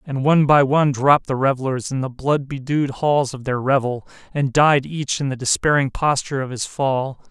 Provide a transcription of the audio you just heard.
and one by one dropped the revelers in the blood-bedewed halls of their revel, and died each in the despairing posture of his fall.